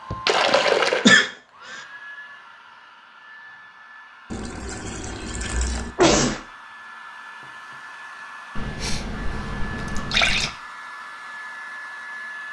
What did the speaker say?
(no speech)